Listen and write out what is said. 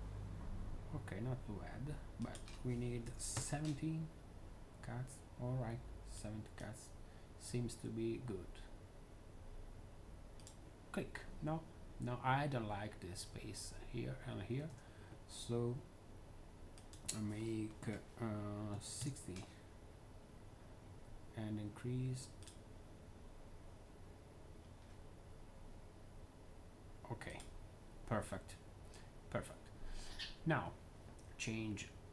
Okay, not too bad, but we need 17 cats. Alright, 70 cats seems to be good. Click. No, I don't like this space here and here, so I make 60 and increase. Okay, perfect. Now change